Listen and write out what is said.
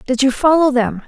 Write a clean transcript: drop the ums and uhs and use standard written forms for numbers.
Did you follow them?